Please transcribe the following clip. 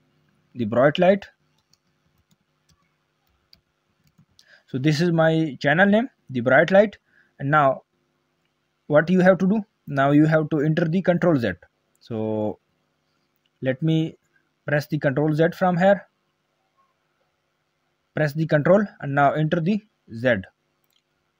the bright light. So this is my channel name, the bright light. And now what you have to do, now you have to enter the Ctrl Z. So let me press the Ctrl Z from here, press the Ctrl and now enter the Z.